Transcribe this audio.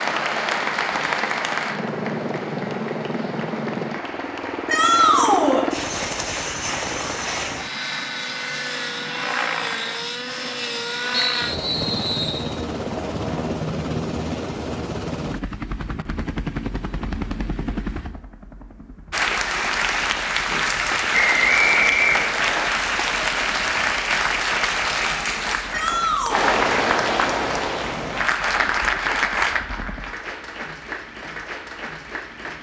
(no speech)